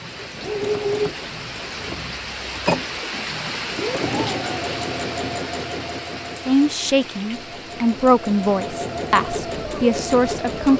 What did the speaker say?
Jane's shaking and broken voice must be a source of comfort.